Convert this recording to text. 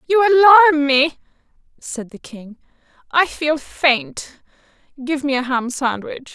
"You alarm me," said the king. "I feel faint. Give me a ham sandwich."